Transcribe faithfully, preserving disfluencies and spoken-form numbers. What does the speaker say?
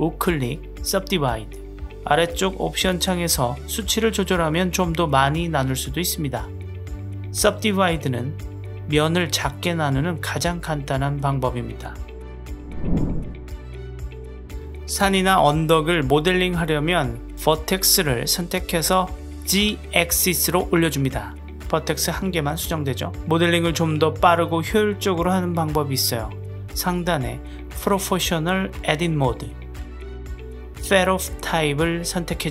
우클릭, Subdivide. 아래쪽 옵션 창에서 수치를 조절하면 좀 더 많이 나눌 수도 있습니다. Subdivide는 면을 작게 나누는 가장 간단한 방법입니다. 산이나 언덕을 모델링 하려면 버텍스를 선택해서 Z-axis로 올려줍니다. 버텍스 한 개만 수정되죠. 모델링을 좀 더 빠르고 효율적으로 하는 방법이 있어요. 상단에 Proportional Edit Mode, Fade Off 타입을 선택해